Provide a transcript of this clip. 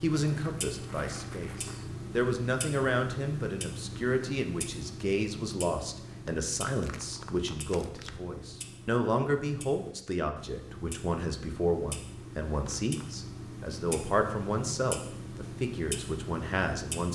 He was encompassed by space. There was nothing around him but an obscurity in which his gaze was lost, and a silence which engulfed his voice. No longer beholds the object which one has before one, and one sees, as though apart from oneself, the figures which one has in one's